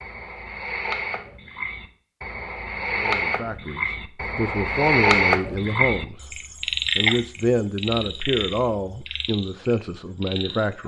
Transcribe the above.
factories, which were formerly made in the homes, and which then did not appear at all in the census of manufacturers.